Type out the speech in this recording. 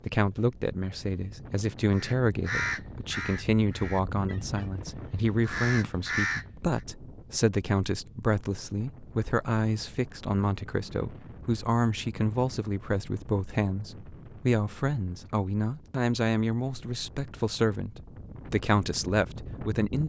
The count looked at Mercedes as if to interrogate her, but she continued to walk on in silence, and he refrained from speaking. "But," said the countess breathlessly, with her eyes fixed on Monte Cristo, whose arm she convulsively pressed with both hands, "we are friends, are we not? Sometimes I am your most respectful servant." The countess left with an